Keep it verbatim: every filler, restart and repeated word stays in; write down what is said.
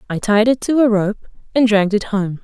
I tied it to a rope and dragged it home.